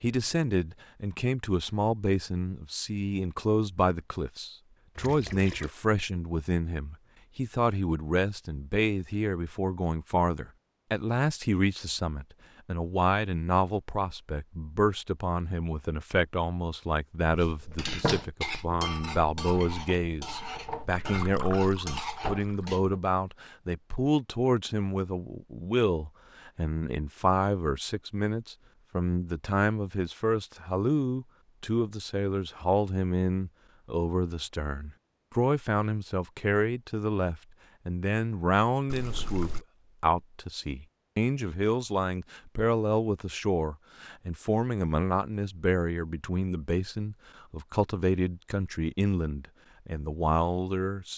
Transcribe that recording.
He descended and came to a small basin of sea enclosed by the cliffs. Troy's nature freshened within him. He thought he would rest and bathe here before going farther. At last he reached the summit, and a wide and novel prospect burst upon him with an effect almost like that of the Pacific upon Balboa's gaze. Backing their oars and putting the boat about, they pulled towards him with a will, and in 5 or 6 minutes, from the time of his first halloo, 2 of the sailors hauled him in over the stern. Troy found himself carried to the left, and then round in a swoop out to sea. A range of hills lying parallel with the shore, and forming a monotonous barrier between the basin of cultivated country inland and the wilder